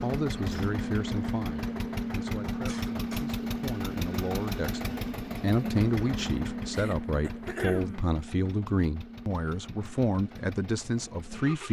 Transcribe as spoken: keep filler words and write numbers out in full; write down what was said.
All this was very fierce and fine, and so I crept to a peaceful corner in the lower dexter and obtained a wheat sheaf set upright, full upon a field of green. Wires were formed at the distance of three feet